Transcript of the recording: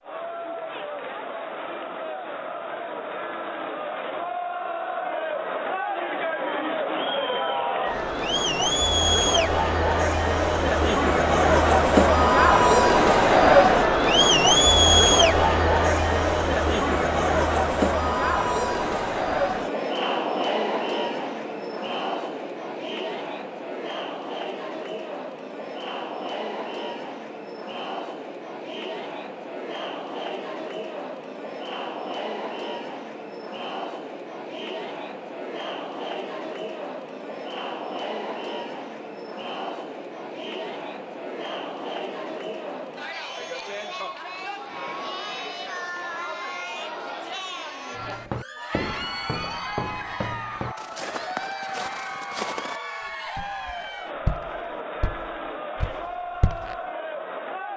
(no speech)